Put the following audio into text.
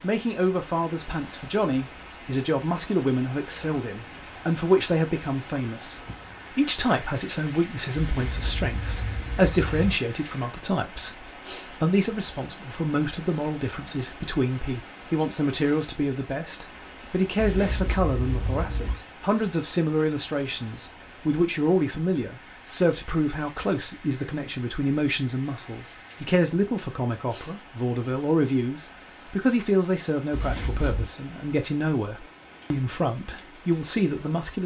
Making over father's pants for Johnny is a job muscular women have excelled in, and for which they have become famous. Each type has its own weaknesses and points of strengths, as differentiated from other types, and these are responsible for most of the moral differences between people. He wants the materials to be of the best, but he cares less for colour than the thoracic. Hundreds of similar illustrations, with which you're already familiar, serve to prove how close is the connection between emotions and muscles. He cares little for comic opera, vaudeville or reviews, because he feels they serve no practical purpose and get him nowhere. In front, you will see that the muscular